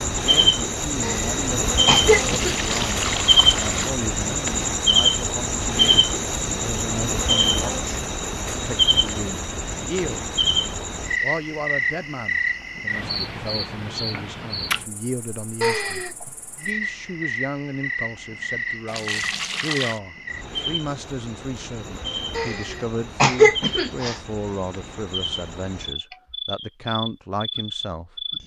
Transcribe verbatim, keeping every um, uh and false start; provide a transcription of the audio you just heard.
Yield. Well, you are a dead man. The message fell from the soldier's hand, who yielded on the instant. Guiche, who was young and impulsive, said to Raoul, "Here we are, three masters and three servants." He discovered through three or four rather frivolous adventures that the Count, like himself,